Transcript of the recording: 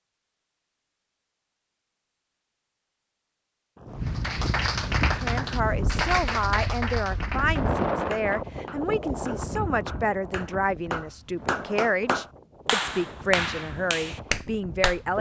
The tram car is so high and there are fine seats there, and we can see so much better than driving in a stupid carriage. Speak French in a hurry, being very elegant